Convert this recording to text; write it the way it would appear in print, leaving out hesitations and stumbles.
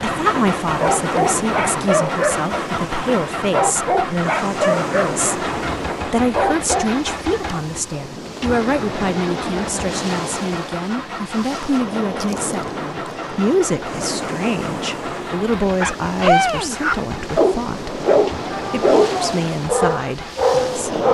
"That, my father," said Lucy, excusing herself, with a pale face and an faltering voice, "that I heard strange feet upon the stair." "You are right," replied Manikimp, stretching out his hand again, and from that point of view I can accept him. "Music is strange." The little boy's eyes were scintillant with thought. "It warms me inside," he said.